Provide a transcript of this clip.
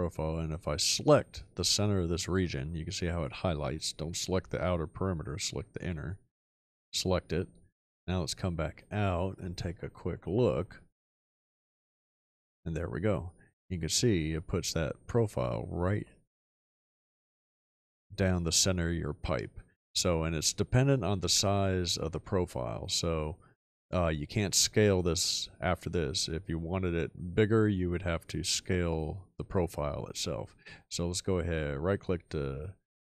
profile, and if I select the center of this region, you can see how it highlights. Don't select the outer perimeter, select the inner. Select it. Now let's come back out and take a quick look. And there we go. You can see it puts that profile right down the center of your pipe. So, and it's dependent on the size of the profile. So you can't scale this after this. If you wanted it bigger, you would have to scale the profile itself. So let's go ahead, right click to